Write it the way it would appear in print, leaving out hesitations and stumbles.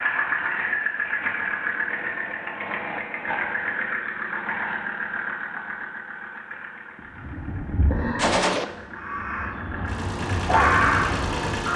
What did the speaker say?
(no speech)